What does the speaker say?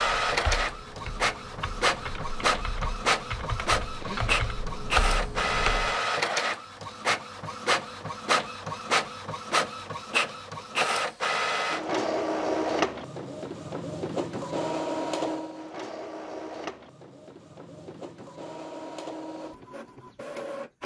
(no speech)